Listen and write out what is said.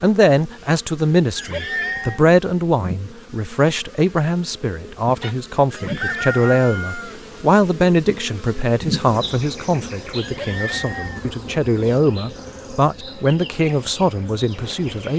And then, as to the ministry, the bread and wine refreshed Abraham's spirit after his conflict with Chedorlaomer, while the benediction prepared his heart for his conflict with the king of Sodom, of Chedorlaomer. But when the king of Sodom was in pursuit of